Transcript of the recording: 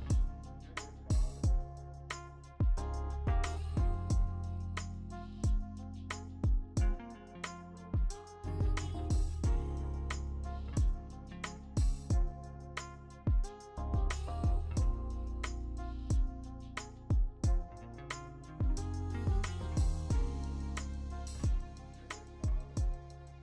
(no speech)